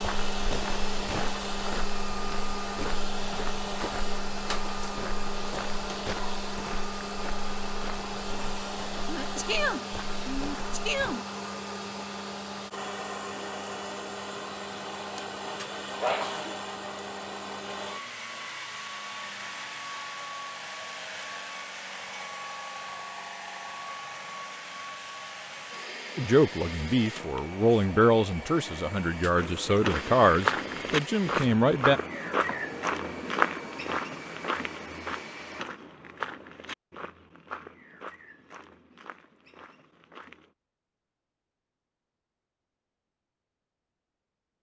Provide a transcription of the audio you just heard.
Tim! Tim! Joke lugging beef or rolling barrels and tierces 100 yards or so to the cars, but Jim came right back.